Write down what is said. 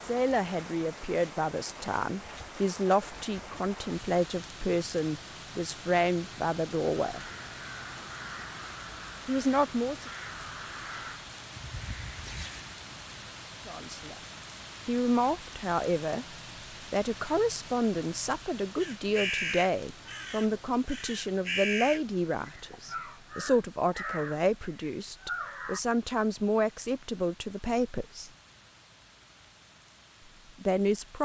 sailor had reappeared by this time. His lofty, contemplative person was framed by the doorway. He was not more Chancellor. He remarked, however, that a correspondent suffered a good deal today from the competition of the lady writers. The sort of article they produced was sometimes more acceptable to the papers than is